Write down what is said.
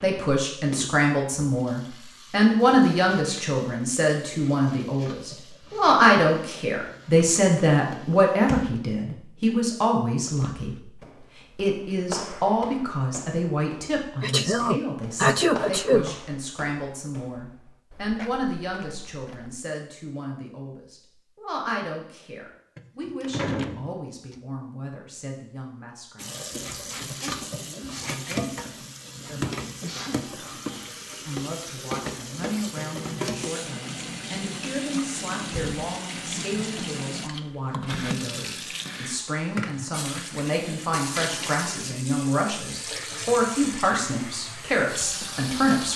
They pushed and scrambled some more, and one of the youngest children said to one of the oldest, "Well, I don't care." They said that whatever he did, he was always lucky. "It is all because of a white tip on his tail," they said. They pushed and scrambled some more, and one of the youngest children said to one of the oldest, "Well, I don't care. We wish it would always be warm weather," said the young muskrat. And loved to watch them running around in their short legs and to hear them slap their long, scaly tails on the water when they rode. In spring and summer, when they can find fresh grasses and young rushes, or a few parsnips, carrots, and turnips